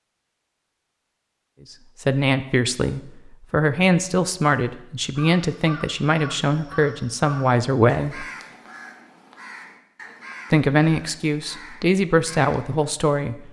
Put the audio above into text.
said Nan fiercely, for her hand still smarted, and she began to think that she might have shown her courage in some wiser way. Think of any excuse, Daisy burst out with the whole story,